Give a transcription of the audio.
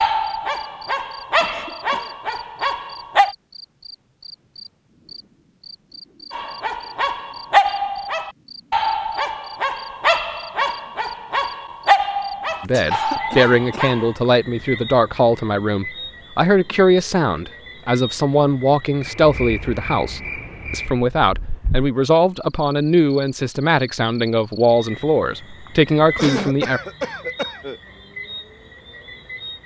Bed, bearing a candle to light me through the dark hall to my room, I heard a curious sound, as of someone walking stealthily through the house, from without, and we resolved upon a new and systematic sounding of walls and floors, taking our clue from the